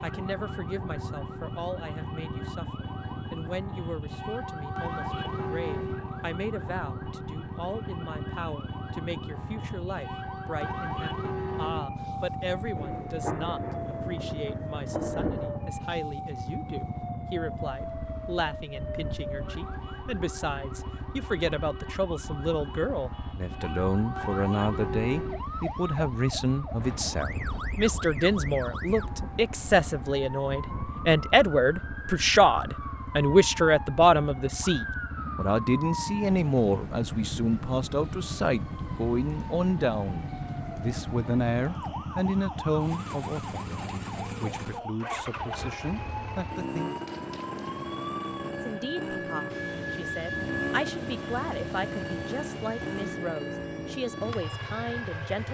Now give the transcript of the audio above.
I can never forgive myself for all I have made you suffer, and when you were restored to me almost from the grave, I made a vow to do all in my power to make your future life bright and happy. Ah, but everyone does not appreciate my society as highly as you do, he replied, laughing and pinching her cheek. And besides, you forget about the troublesome little girl. Left alone for another day, it would have risen of itself. Mr. Dinsmore looked excessively annoyed, and Edward pshawed and wished her at the bottom of the sea. But I didn't see any more as we soon passed out of sight, going on down. This with an air and in a tone of authority, which precludes supposition that the thing... Indeed, Papa, she said. I should be glad if I could be just like Miss Rose. She is always kind and gentle